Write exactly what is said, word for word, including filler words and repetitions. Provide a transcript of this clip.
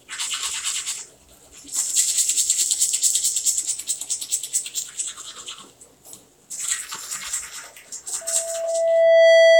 (no speech)